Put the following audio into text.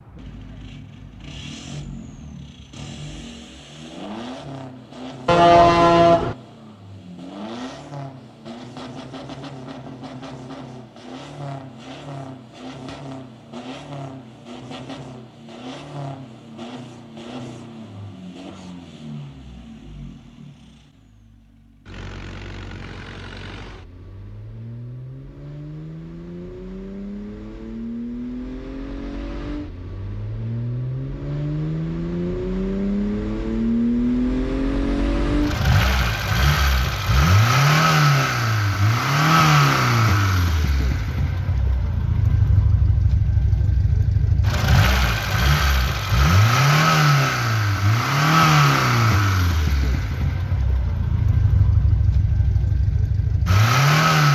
(no speech)